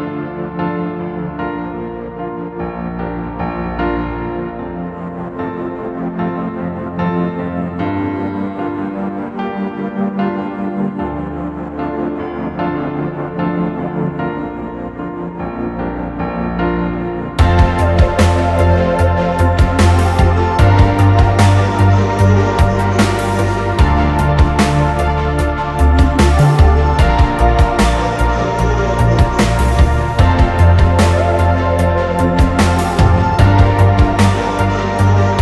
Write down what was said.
(no speech)